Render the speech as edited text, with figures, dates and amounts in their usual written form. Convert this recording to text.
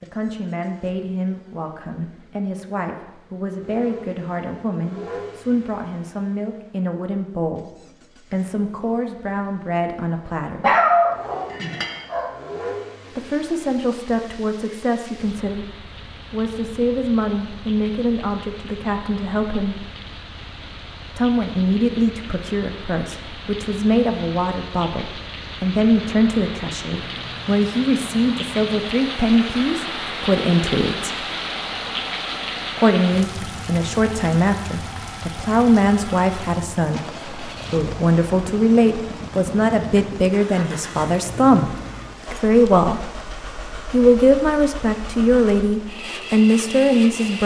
The countryman bade him welcome, and his wife, who was a very good-hearted woman, soon brought him some milk in a wooden bowl, and some coarse brown bread on a platter. The first essential step towards success, he considered, was to save his money and make it an object to the captain to help him. Tom went immediately to procure a purse, which was made of a water bubble, and then returned to the treasury, where he received a silver 3-penny piece put into it. Accordingly, in a short time after, the plowman's wife had a son, who, wonderful to relate, was not a bit bigger than his father's thumb. Very well. You will give my respect to your lady and Mr. and Mrs.